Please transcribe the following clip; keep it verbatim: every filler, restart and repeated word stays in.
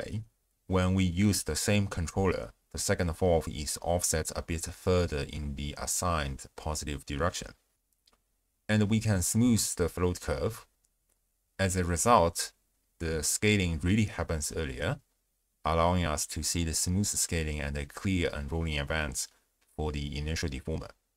way. When we use the same controller, the second fourth is offset a bit further in the assigned positive direction. And we can smooth the float curve. As a result, the scaling really happens earlier, allowing us to see the smooth scaling and a clear unrolling event for the initial deformer.